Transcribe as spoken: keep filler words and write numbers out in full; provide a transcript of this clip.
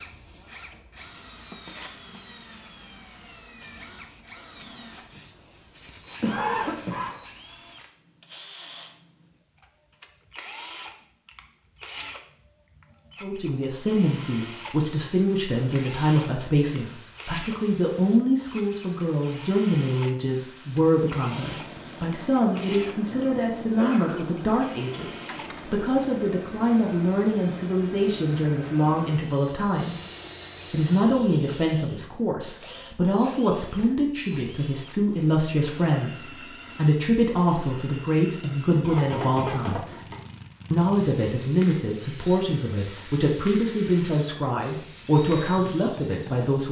Approaching the ascendancy which distinguished them during the time of Vespasian. Practically the only schools for girls during the Middle Ages were the convents. By some, it is considered as synonymous with the Dark Ages because of the decline of learning and civilization during this long interval of time. It is not only a defense of his course, but also a splendid tribute to his two illustrious friends, and a tribute also to the great and good women of all time. Knowledge of it is limited to portions of it which had previously been transcribed or to accounts left of it by those who